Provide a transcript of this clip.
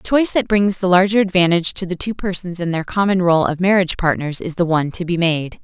choice that brings the larger advantage to the two persons in their common role of marriage partners is the one to be made.